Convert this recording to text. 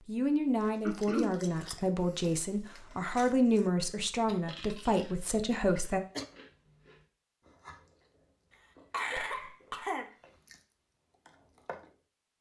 You and your 9 and 40 Argonauts, my bold Jason, are hardly numerous or strong enough to fight with such a host that...